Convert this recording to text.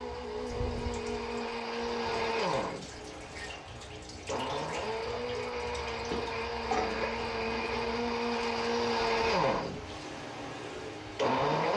(no speech)